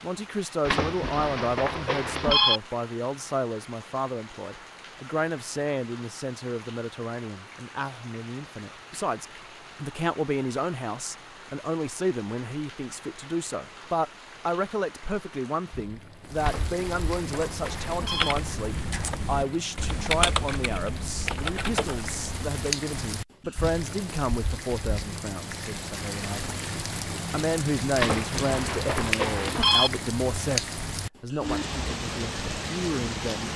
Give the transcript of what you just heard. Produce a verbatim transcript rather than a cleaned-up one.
Monte Cristo is a little island I've often heard spoke of by the old sailors my father employed. A grain of sand in the centre of the Mediterranean, an atom in the infinite. Besides, the Count will be in his own house, and only see them when he thinks fit to do so. But I recollect perfectly one thing, that being unwilling to let such talented minds sleep, I wished to try upon the Arabs the new pistols that had been given to me. But Franz did come with the four thousand crowns, said Saint-Leonard. A man whose name is Franz de Epinay or Albert de Morcerf has not much difficulty in procuring them